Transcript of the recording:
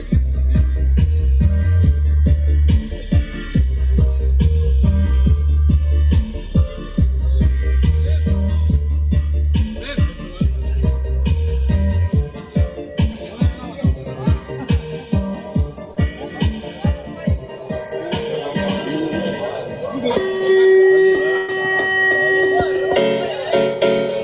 (no speech)